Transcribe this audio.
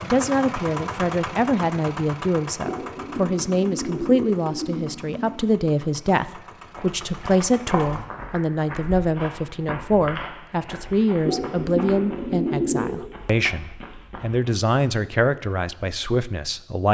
It does not appear that Frederick ever had an idea of doing so, for his name is completely lost to history up to the day of his death, which took place at Tours on the 9th of November 1504, after 3 years' oblivion and exile. And their designs are characterized by swiftness,